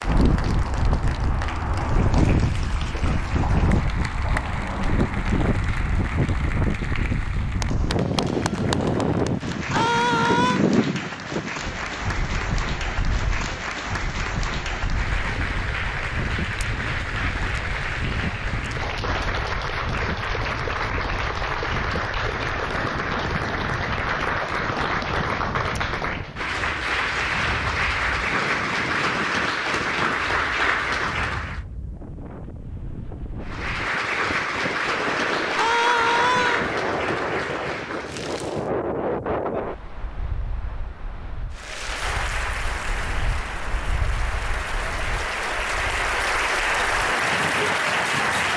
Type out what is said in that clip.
(no speech)